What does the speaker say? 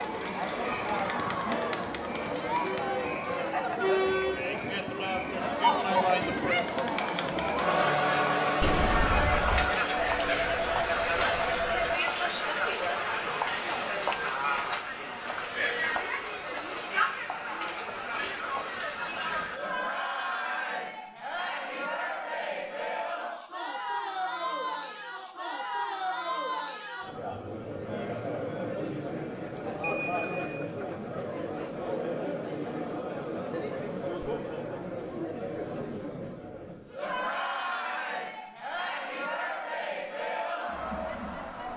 (no speech)